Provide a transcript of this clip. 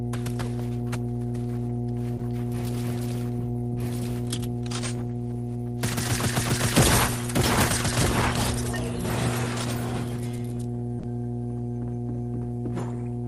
(no speech)